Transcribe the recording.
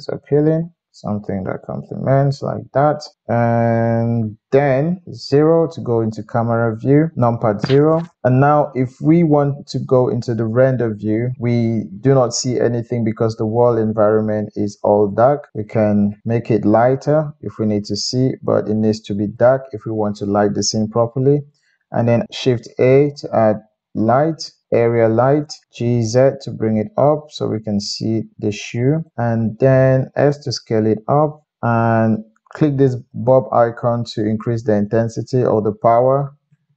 It's appealing, something that complements like that. And then 0 to go into camera view, numpad 0. And now if we want to go into the render view, we do not see anything because the world environment is all dark. We can make it lighter if we need to see, but it needs to be dark if we want to light the scene properly. And then Shift A to add light, area light, GZ to bring it up so we can see the shoe, and then S to scale it up, and click this bob icon to increase the intensity or the power